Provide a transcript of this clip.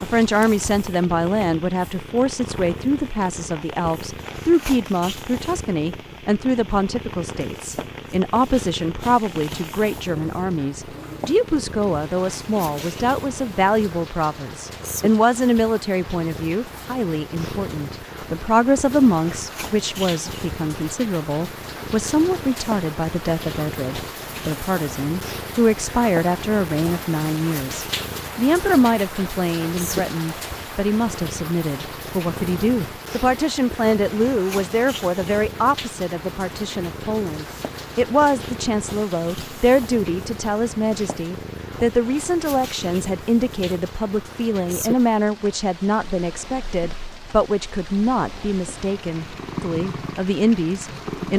The French army sent to them by land would have to force its way through the passes of the Alps, through Piedmont, through Tuscany, and through the Pontifical States, in opposition probably to great German armies. Guipuscoa, though a small, was doubtless a valuable province, and was, in a military point of view, highly important. The progress of the monks, which was become considerable, was somewhat retarded by the death of Edred, their partisan, who expired after a reign of 9 years. The emperor might have complained and threatened, but he must have submitted, for what could he do? The partition planned at Loo was therefore the very opposite of the partition of Poland. It was, the Chancellor wrote, their duty to tell His Majesty that the recent elections had indicated the public feeling in a manner which had not been expected, but which could not be mistaken. Of the Indies, in